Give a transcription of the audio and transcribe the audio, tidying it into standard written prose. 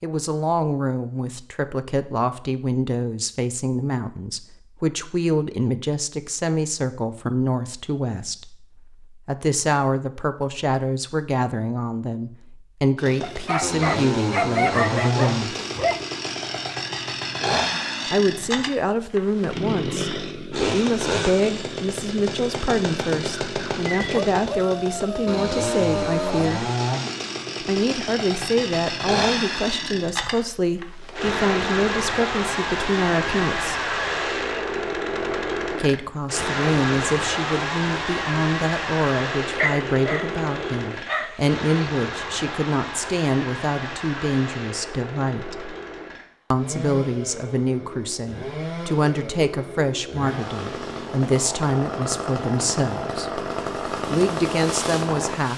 It was a long room with triplicate lofty windows facing the mountains, which wheeled in majestic semicircle from north to west. At this hour the purple shadows were gathering on them, and great peace and beauty lay over the room. I would send you out of the room at once. You must beg Mrs. Mitchell's pardon first, and after that there will be something more to say, I fear. I need hardly say that, although he questioned us closely, he found no discrepancy between our accounts. Kate crossed the room as if she would move beyond that aura which vibrated about him, and in which she could not stand without a too dangerous delight. Responsibilities of a new crusade, to undertake a fresh martyrdom, and this time it was for themselves. Leagued against them was half